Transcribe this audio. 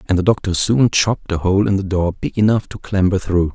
and the doctor soon chopped a hole in the door big enough to clamber through.